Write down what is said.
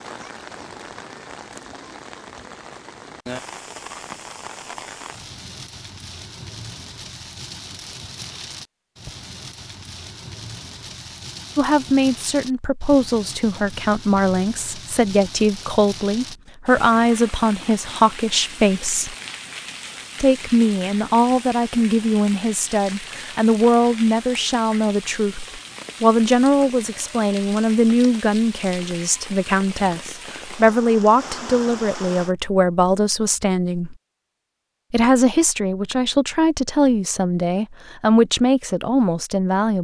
"You have made certain proposals to her, Count Marlanx," said Yetive coldly, her eyes upon his hawkish face. "Take me and all that I can give you in his stead, and the world never shall know the truth." While the general was explaining one of the new gun carriages to the Countess, Beverly walked deliberately over to where Baldos was standing. "It has a history which I shall try to tell you some day, and which makes it almost invaluable.